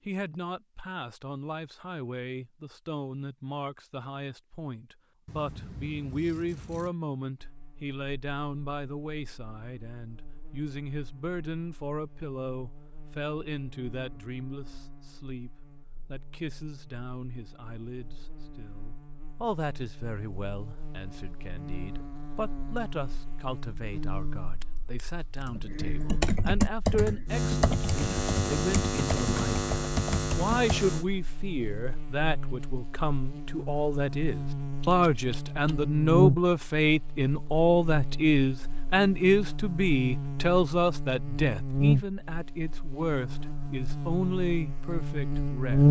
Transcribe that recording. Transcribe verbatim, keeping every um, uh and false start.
He had not passed on life's highway the stone that marks the highest point, but, being weary for a moment, he lay down by the wayside, and, using his burden for a pillow, fell into that dreamless sleep that kisses down his eyelids still. "All that is very well," answered Candide, "but let us cultivate our garden." They sat down to table, and after an excellent meal they went into the library. Why should we fear that which will come to all that is? Largest and the nobler faith in all that is and is to be tells us that death, even at its worst, is only perfect rest.